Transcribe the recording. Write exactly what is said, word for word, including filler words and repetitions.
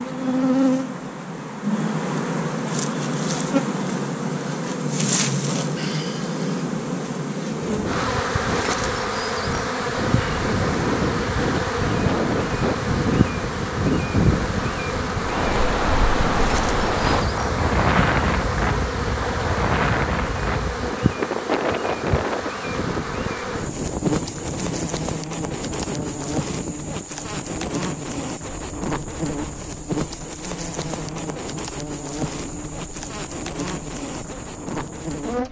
(no speech)